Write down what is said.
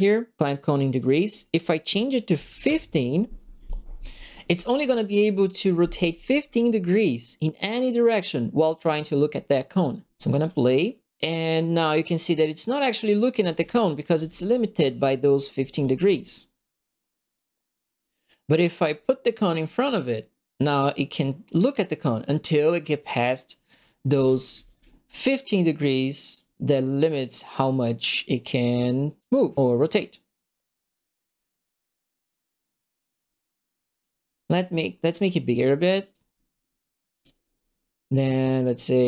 here, plant coning degrees. If I change it to 15, it's only going to be able to rotate 15 degrees in any direction while trying to look at that cone. So I'm going to play. And now you can see that it's not actually looking at the cone because it's limited by those 15 degrees. But if I put the cone in front of it, now it can look at the cone until it gets past those 15 degrees that limits how much it can move or rotate. Let's make it bigger a bit. Then let's say